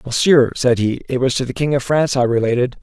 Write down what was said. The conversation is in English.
"Monsieur," said he, "it was to the King of France I related.